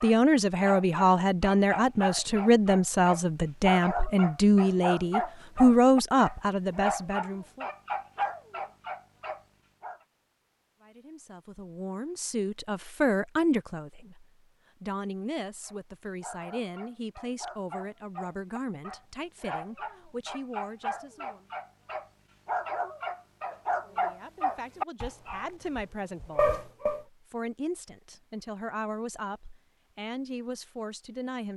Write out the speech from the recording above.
The owners of Harrowby Hall had done their utmost to rid themselves of the damp and dewy lady who rose up out of the best bedroom floor. Provided himself with a warm suit of fur underclothing. Donning this with the furry side in, he placed over it a rubber garment, tight-fitting, which he wore just as a woman. Yep, in fact, it will just add to my present bulk. For an instant, until her hour was up, and he was forced to deny himself.